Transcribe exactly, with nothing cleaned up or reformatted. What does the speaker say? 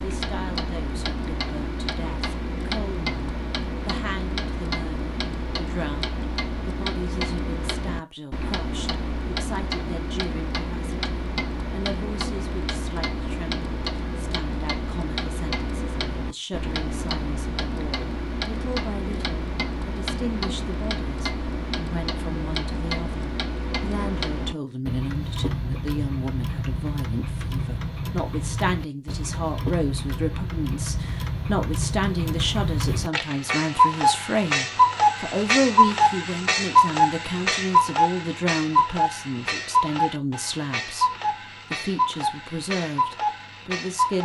We style those who did burn to death. Coleman, the hanged, the murdered, the drowned, the bodies as who've been stabbed or crushed, excited their jeering capacity, and their voices which slightly trembled, stammered out comical sentences under the shuddering silence of the hall. Little by little, they distinguished the bodies, and went from one to the other. The landlord told them in an undertone that the young woman had a violent fever, notwithstanding that his heart rose with repugnance, notwithstanding the shudders that sometimes ran through his frame. For over a week he went and examined the countenance of all the drowned persons extended on the slabs. The features were preserved, but the skin